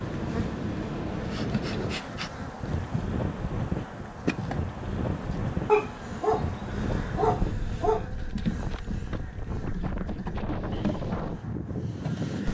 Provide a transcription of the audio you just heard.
(no speech)